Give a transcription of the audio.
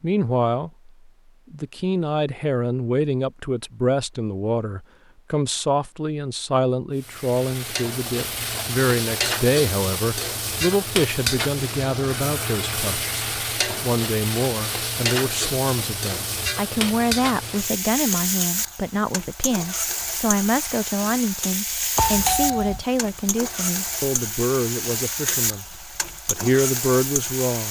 Meanwhile, the keen-eyed heron, wading up to its breast in the water, comes softly and silently trawling through the dip. The very next day, however, little fish had begun to gather about those tufts. One day more, and there were swarms of them. I can wear that with a gun in my hand, but not with a pin, so I must go to Lymington and see what a tailor can do for me. Told the bird it was a fisherman. But here the bird was wrong.